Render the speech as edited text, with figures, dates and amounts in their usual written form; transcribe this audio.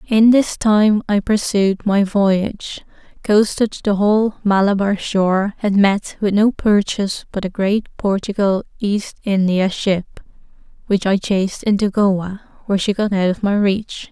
In this time I pursued my voyage, coasted the whole Malabar shore, had met with no purchase but a great Portugal East India ship, which I chased into Goa, where she got out of my reach.